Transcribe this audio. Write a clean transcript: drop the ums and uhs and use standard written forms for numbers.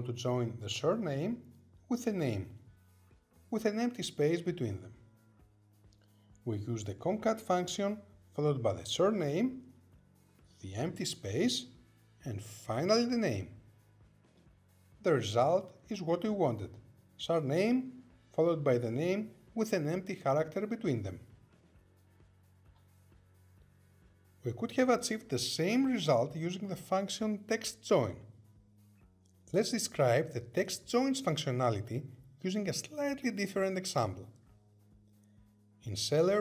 to join the surname with a name, with an empty space between them. We use the concat function followed by the surname, the empty space, and finally the name. The result is what we wanted, surname followed by the name with an empty character between them. We could have achieved the same result using the function textJoin. Let's describe the textJoin's functionality using a slightly different example. In seller